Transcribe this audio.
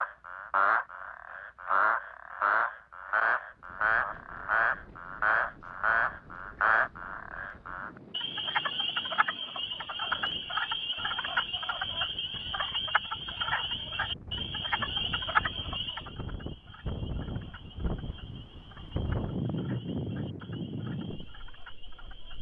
(no speech)